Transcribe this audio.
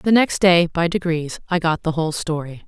The next day, by degrees, I got the whole story.